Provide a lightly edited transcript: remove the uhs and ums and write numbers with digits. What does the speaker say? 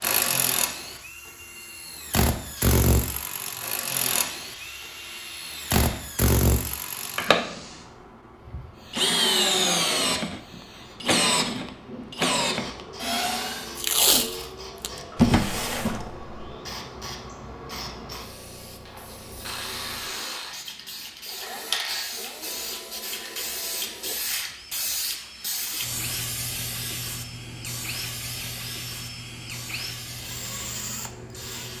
(no speech)